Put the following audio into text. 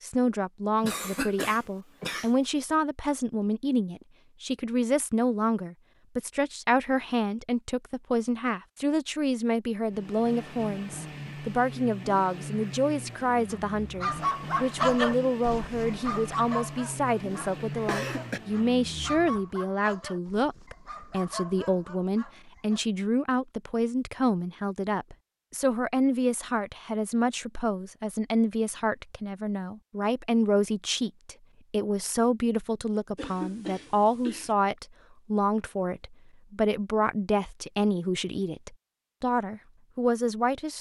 Snowdrop longed for the pretty apple, and when she saw the peasant woman eating it, she could resist no longer, but stretched out her hand and took the poisoned half. Through the trees might be heard the blowing of horns, the barking of dogs, and the joyous cries of the hunters, which when the little Roe heard, he was almost beside himself with delight. "You may surely be allowed to look," answered the old woman, and she drew out the poisoned comb and held it up. So her envious heart had as much repose as an envious heart can ever know. Ripe and rosy-cheeked, it was so beautiful to look upon that all who saw it longed for it, but it brought death to any who should eat it. Daughter, who was as white as